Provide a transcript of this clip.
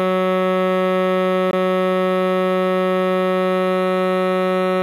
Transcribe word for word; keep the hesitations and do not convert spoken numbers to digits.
(no speech)